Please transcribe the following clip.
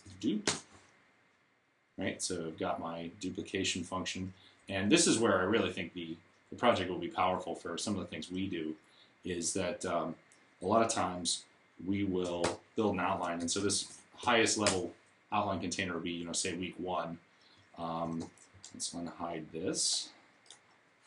duped. Right, so I've got my duplication function. And this is where I really think the project will be powerful for some of the things we do, is that a lot of times we will build an outline. And so this highest level outline container will be, say week 1. Let's unhide this.